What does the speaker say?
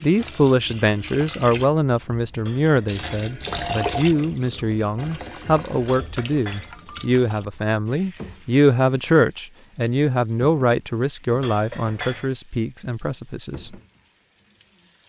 These foolish adventures are well enough for Mr. Muir, they said, but you, Mr. Young, have a work to do. You have a family, you have a church, and you have no right to risk your life on treacherous peaks and precipices.